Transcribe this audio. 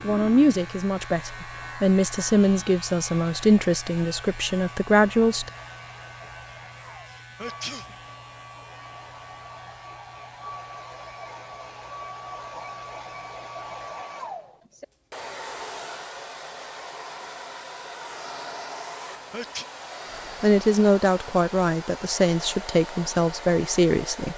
one on music is much better, and Mr. Symonds gives us a most interesting description of the gradual and it is no doubt quite right that the saints should take themselves very seriously.